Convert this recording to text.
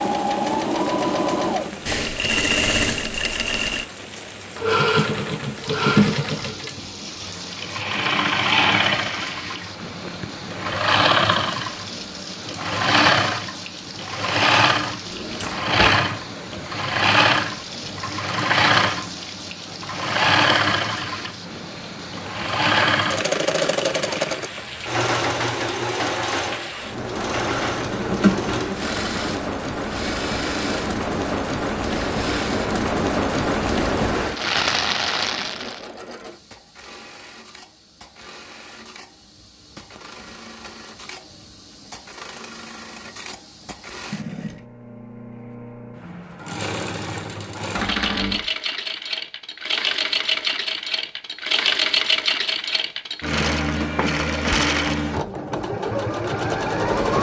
(no speech)